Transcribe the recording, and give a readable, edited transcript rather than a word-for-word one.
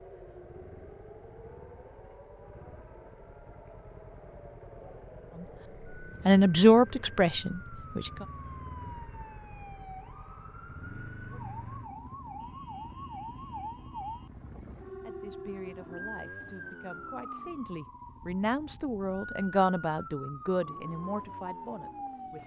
And an absorbed expression which got at this period of her life to have become quite saintly, renounced the world and gone about doing good in a mortified bonnet.